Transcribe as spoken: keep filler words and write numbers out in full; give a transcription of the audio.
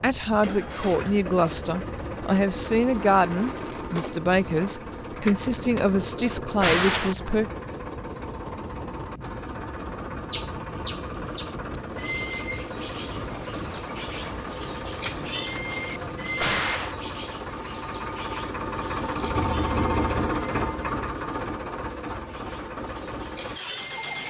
At Hardwick Court near Gloucester, I have seen a garden, Mister Baker's, consisting of a stiff clay which was per...